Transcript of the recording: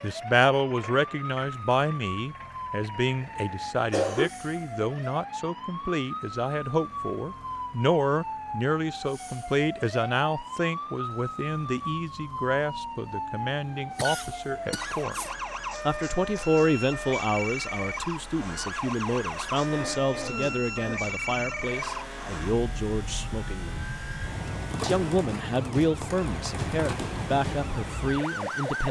This battle was recognized by me as being a decided victory, though not so complete as I had hoped for, nor nearly so complete as I now think was within the easy grasp of the commanding officer at Corinth. After 24 eventful hours, our two students of human motives found themselves together again by the fireplace in the Old George smoking room. The young woman had real firmness of character to back up her free and independent